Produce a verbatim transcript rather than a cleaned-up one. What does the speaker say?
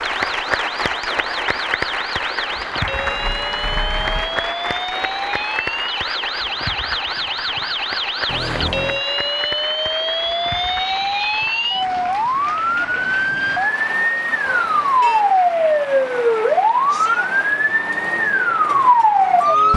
(no speech)